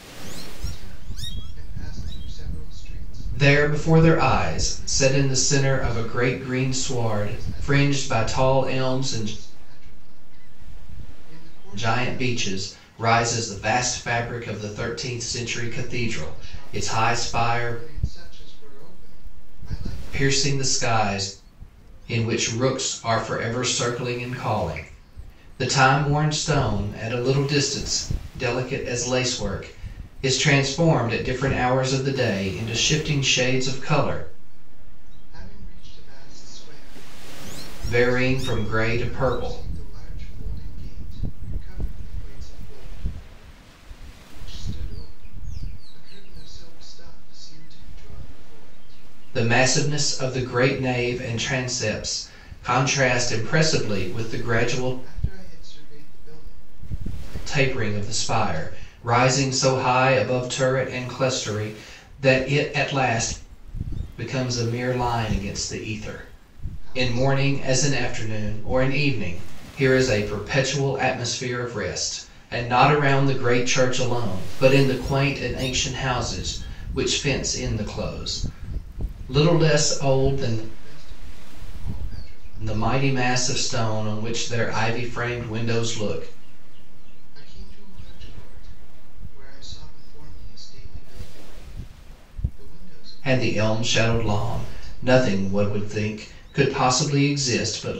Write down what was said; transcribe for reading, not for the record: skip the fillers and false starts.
There, before their eyes, set in the center of a great green sward, fringed by tall elms and giant beeches, rises the vast fabric of the 13th century cathedral, its high spire piercing the skies, in which rooks are forever circling and calling. The time-worn stone, at a little distance, delicate as lacework, is transformed at different hours of the day into shifting shades of color, varying from gray to purple. The massiveness of the great nave and transepts contrast impressively with the gradual tapering of the spire, rising so high above turret and clerestory that it at last becomes a mere line against the ether. In morning as in afternoon or in evening, here is a perpetual atmosphere of rest, and not around the great church alone, but in the quaint and ancient houses which fence in the close. Little less old than the mighty mass of stone on which their ivy-framed windows look. And the elm-shadowed lawn, nothing, one would think, could possibly exist but